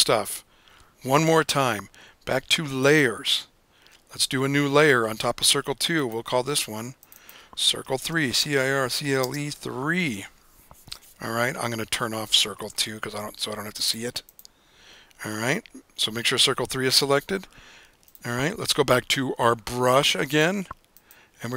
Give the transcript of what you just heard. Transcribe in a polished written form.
stuff. One more time. Back to layers. Let's do a new layer on top of circle 2. We'll call this one circle 3. CIRCLE 3. Alright, I'm going to turn off circle 2 because so I don't have to see it. Alright, so make sure circle 3 is selected. Alright, let's go back to our brush again.